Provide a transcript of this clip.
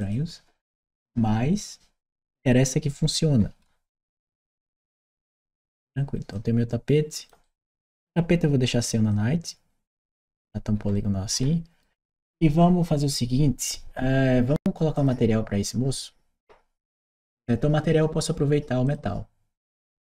estranhos, mas interessa que funciona. Tranquilo, então tem o meu tapete. O tapete eu vou deixar sem na night. Tá um polígono assim. E vamos fazer o seguinte. Vamos colocar o material para esse moço. Então o material eu posso aproveitar o metal.